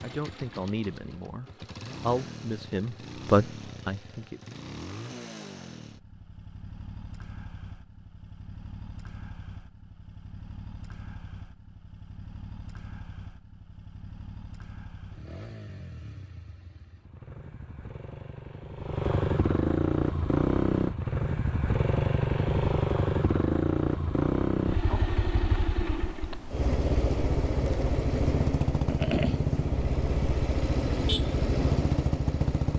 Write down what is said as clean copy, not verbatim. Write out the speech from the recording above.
I don't think I'll need him anymore. I'll miss him, but I think it...